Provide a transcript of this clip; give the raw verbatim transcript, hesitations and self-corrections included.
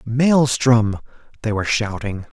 "Maelstrom!" they were shouting.